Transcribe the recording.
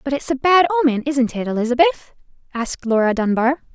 "But it's a bad omen, isn't it, Elizabeth?" asked Laura Dunbar.